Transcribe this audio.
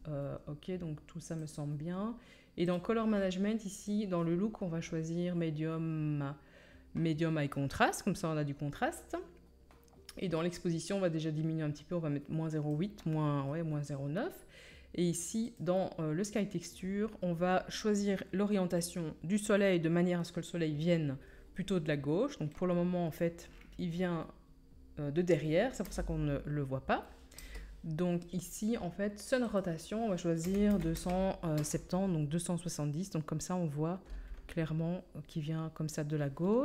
Ok, donc tout ça me semble bien. Et dans Color Management, ici, dans le look, on va choisir Medium High Contrast, comme ça on a du contraste. Et dans l'exposition, on va déjà diminuer un petit peu, on va mettre moins 0,8, moins 0,9. Et ici, dans le Sky Texture, on va choisir l'orientation du soleil de manière à ce que le soleil vienne plutôt de la gauche. Donc pour le moment, en fait, il vient de derrière, c'est pour ça qu'on ne le voit pas. Donc ici, en fait, Sun Rotation, on va choisir 270, donc 270. Donc comme ça, on voit clairement qu'il vient comme ça de la gauche.